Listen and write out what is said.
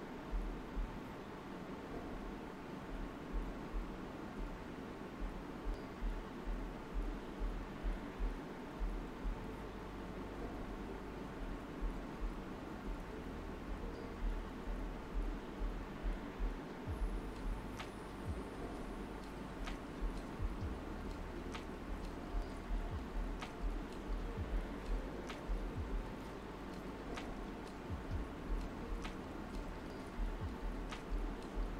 (no speech)